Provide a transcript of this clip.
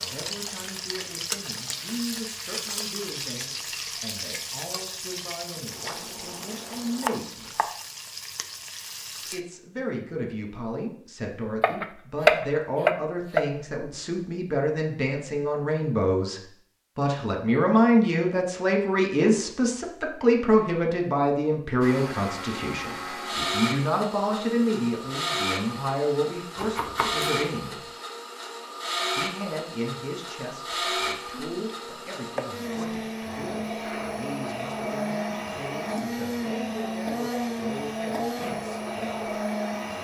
Every time you see it was singing, he was certainly doing things, and they all stood by and watched him with amazement. "It's very good of you, Polly," said Dorothy, "but there are other things that would suit me better than dancing on rainbows. But let me remind you that slavery is specifically prohibited by the Imperial Constitution. If you do not abolish it immediately, the Empire will be forced to intervene." He had in his chest tools for everything he wanted to do.